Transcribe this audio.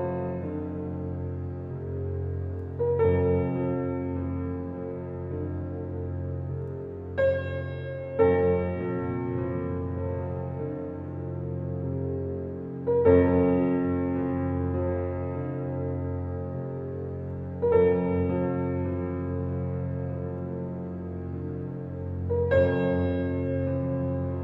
(no speech)